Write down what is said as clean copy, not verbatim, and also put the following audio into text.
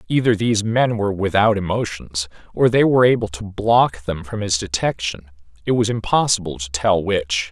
Either these men were without emotions, or they were able to block them from his detection. It was impossible to tell which.